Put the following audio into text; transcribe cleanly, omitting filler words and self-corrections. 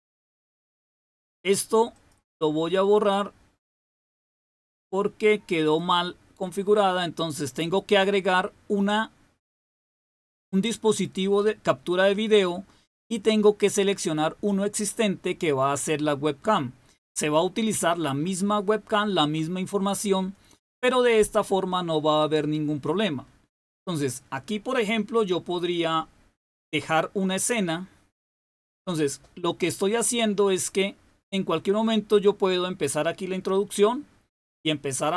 Esto lo voy a borrar porque quedó mal configurada. Entonces tengo que agregar un dispositivo de captura de video y tengo que seleccionar uno existente que va a ser la webcam. Se va a utilizar la misma webcam, la misma información, pero de esta forma no va a haber ningún problema. Entonces aquí, por ejemplo, yo podría dejar una escena. Entonces lo que estoy haciendo es que en cualquier momento yo puedo empezar aquí la introducción y empezar